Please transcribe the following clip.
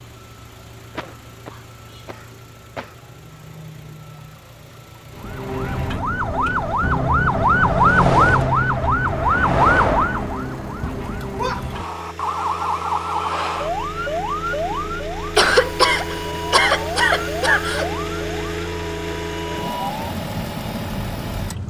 (no speech)